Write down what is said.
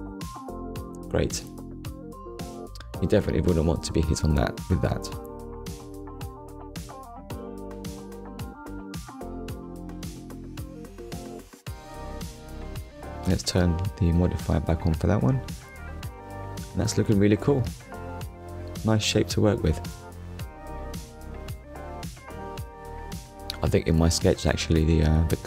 Great. You definitely wouldn't want to be hit on that with that. Let's turn the modifier back on for that one. And that's looking really cool. Nice shape to work with. I think in my sketch actually the